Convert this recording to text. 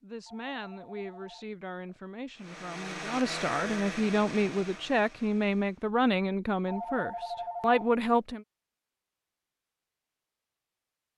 This man that we have received our information from got to start, and if he don't meet with a check, he may make the running and come in first. Lightwood helped him.